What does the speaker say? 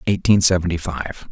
1875.